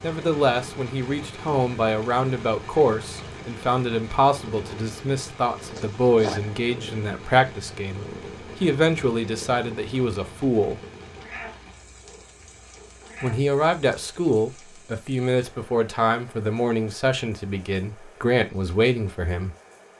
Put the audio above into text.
Nevertheless, when he reached home by a roundabout course, and found it impossible to dismiss thoughts of the boys engaged in that practice game, he eventually decided that he was a fool. When he arrived at school, a few minutes before time for the morning session to begin, Grant was waiting for him.